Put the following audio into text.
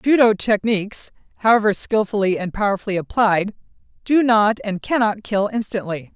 Judo techniques, however skillfully and powerfully applied, do not and cannot kill instantly.